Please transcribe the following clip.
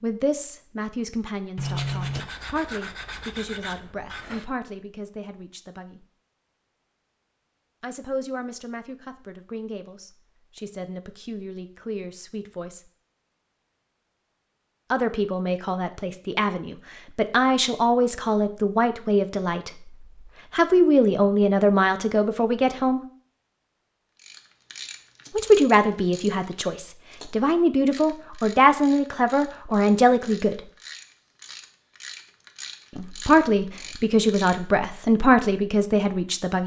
With this, Matthew's companion stopped talking, partly because she was out of breath, and partly because they had reached the buggy. "I suppose you are Mr. Matthew Cuthbert of Green Gables?" she said in a peculiarly clear, sweet voice. "Other people may call that place the Avenue, but I shall always call it the White Way of Delight. Have we really only another mile to go before we get home? Which would you rather be if you had the choice? Divinely beautiful, or dazzlingly clever, or angelically good?" Partly because she was out of breath, and partly because they had reached the buggy.